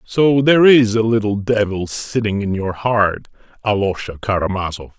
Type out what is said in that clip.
So there is a little devil sitting in your heart, Alyosha Karamazov.